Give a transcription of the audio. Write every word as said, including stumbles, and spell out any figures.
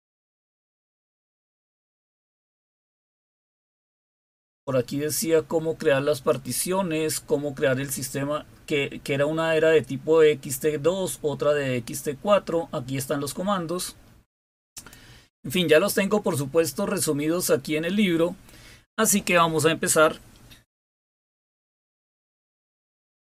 Por aquí decía cómo crear las particiones, cómo crear el sistema, que, que era una era de tipo equis te dos, otra de equis te cuatro. Aquí están los comandos. En fin, ya los tengo por supuesto resumidos aquí en el libro. Así que vamos a empezar.